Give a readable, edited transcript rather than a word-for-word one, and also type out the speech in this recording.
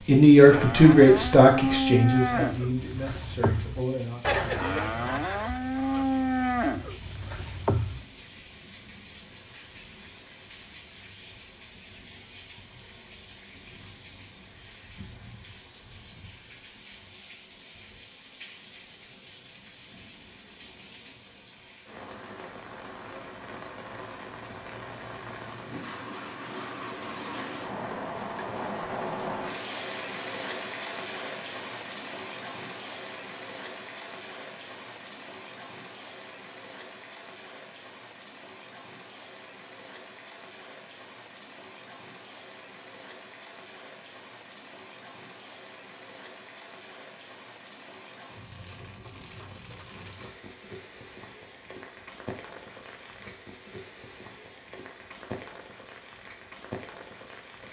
In New York, the two great stock exchanges have deemed it necessary to own and operate.